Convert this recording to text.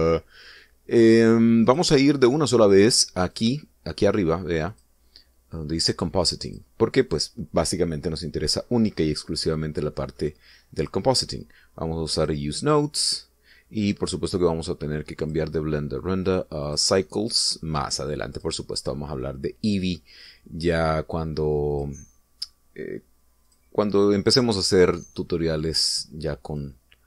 Vamos a ir de una sola vez aquí arriba, vea, donde dice Compositing, porque pues básicamente nos interesa única y exclusivamente la parte del Compositing. Vamos a usar Use Nodes y por supuesto que vamos a tener que cambiar de Blender Render a Cycles. Más adelante por supuesto vamos a hablar de Eevee ya cuando empecemos a hacer tutoriales ya con